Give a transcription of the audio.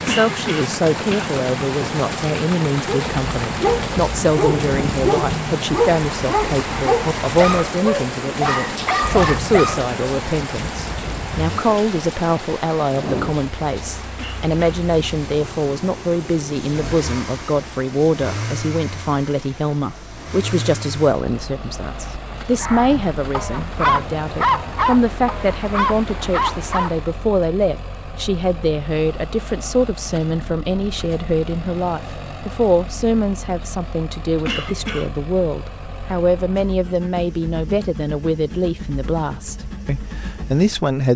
She was so careful over was not by any means good company. Not seldom during her life had she found herself capable of almost anything to get rid of it, short of suicide or repentance. Now cold is a powerful ally of the commonplace, and imagination therefore was not very busy in the bosom of Godfrey Warder as he went to find Letty Helmer, which was just as well in the circumstance. This may have arisen, but I doubt it, from the fact that having gone to church the Sunday before they left, she had there heard a different sort of sermon from any she had heard in her life. For sermons have something to do with the history of the world, however many of them may be no better than a withered leaf in the blast. And this one had